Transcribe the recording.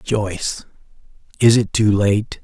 Joyce, is it too late?